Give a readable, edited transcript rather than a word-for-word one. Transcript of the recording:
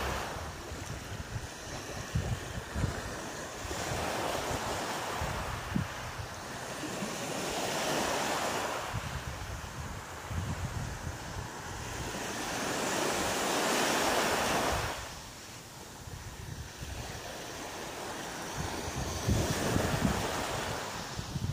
(no speech)